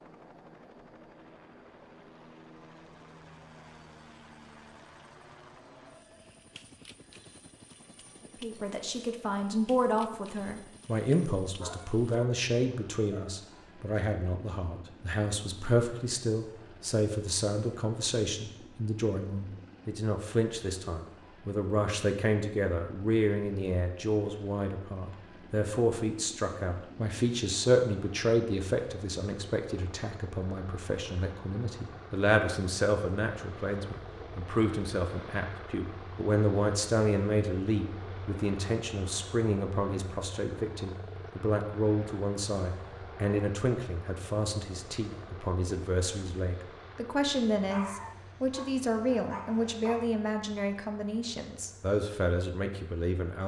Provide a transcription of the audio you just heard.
Paper that she could find and bore it off with her. My impulse was to pull down the shade between us, but I had not the heart. The house was perfectly still, save for the sound of conversation in the drawing room. They did not flinch this time. With a rush they came together, rearing in the air, jaws wide apart. Their 4 feet struck out. My features certainly betrayed the effect of this unexpected attack upon my professional equanimity. The lad was himself a natural plainsman, and proved himself an apt pupil. But when the white stallion made a leap, with the intention of springing upon his prostrate victim, the black rolled to one side, and in a twinkling had fastened his teeth upon his adversary's leg. The question then is, which of these are real, and which barely imaginary combinations? Those fellows would make you believe an